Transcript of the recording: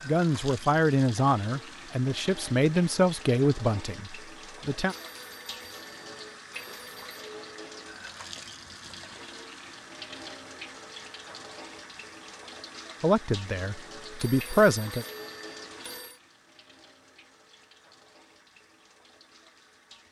Guns were fired in his honor, and the ships made themselves gay with bunting. The town... elected there to be present at